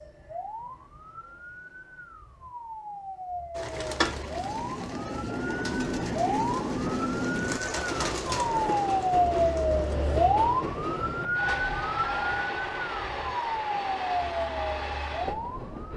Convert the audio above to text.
(no speech)